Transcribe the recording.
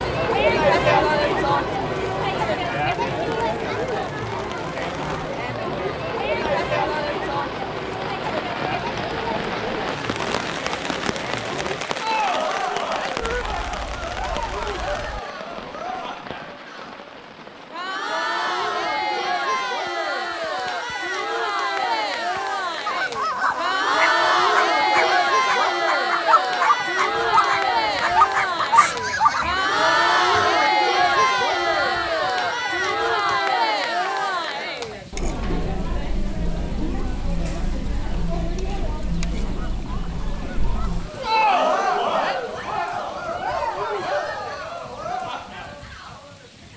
(no speech)